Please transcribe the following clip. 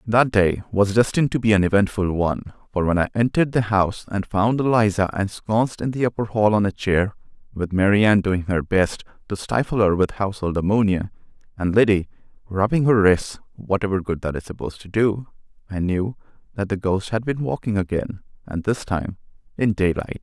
That day was destined to be an eventful one, for when I entered the house and found Eliza ensconced in the upper hall on a chair, with Marianne doing her best to stifle her with household ammonia, and Liddy rubbing her wrists, whatever good that is supposed to do, I knew that the ghost had been walking again, and this time in daylight.